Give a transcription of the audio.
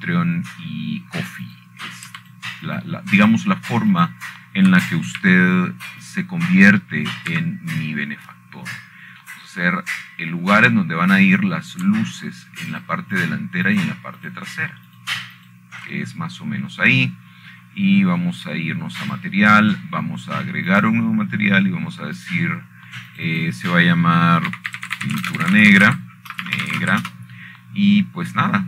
Patreon y Ko-fi. Digamos, la forma en la que usted se convierte en mi benefactor. Vamos a hacer el lugar en donde van a ir las luces en la parte delantera y en la parte trasera, que es más o menos ahí. Y vamos a irnos a material, vamos a agregar un nuevo material y vamos a decir, se va a llamar pintura negra, y pues nada.